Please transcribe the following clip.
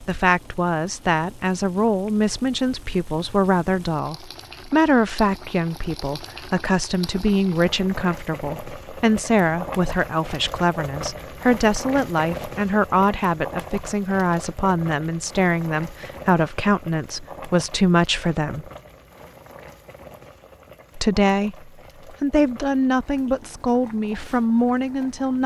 The fact was that, as a rule, Miss Minchin's pupils were rather dull, matter-of-fact young people, accustomed to being rich and comfortable, and Sarah, with her elfish cleverness, her desolate life, and her odd habit of fixing her eyes upon them and staring them out of countenance, was too much for them. Today, and they've done nothing but scold me from morning until night.